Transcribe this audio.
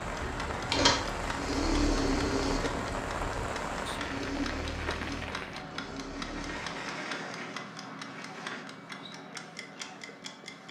(no speech)